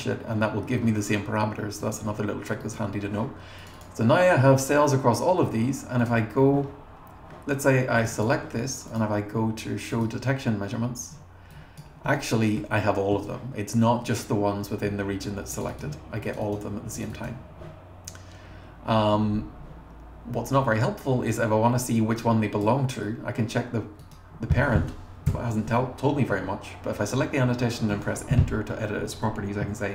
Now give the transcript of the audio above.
and that will give me the same parameters. So that's another little trick that's handy to know. So now I have cells across all of these, and if I go, let's say I select this, and if I go to show detection measurements, actually I have all of them. It's not just the ones within the region that's selected. I get all of them at the same time. What's not very helpful is if I want to see which one they belong to, I can check the parent. It hasn't told me very much, but if I select the annotation and press enter to edit its properties, I can say